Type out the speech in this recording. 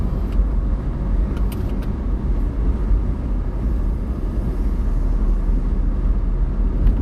(no speech)